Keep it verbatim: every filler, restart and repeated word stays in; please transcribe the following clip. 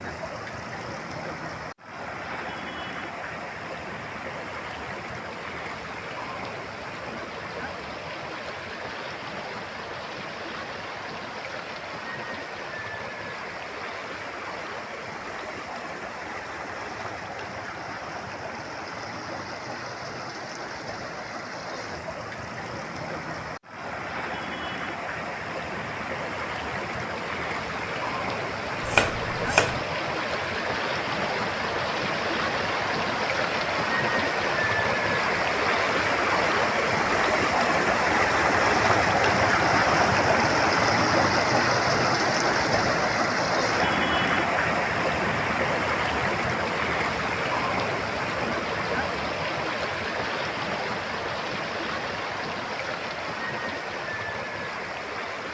(no speech)